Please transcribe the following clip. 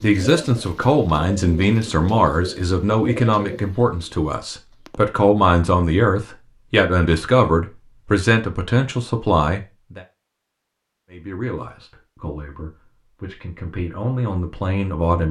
The existence of coal mines in Venus or Mars is of no economic importance to us, but coal mines on the Earth, yet undiscovered, present a potential supply that may be realized. Coal labor, which can compete only on the plane of automation.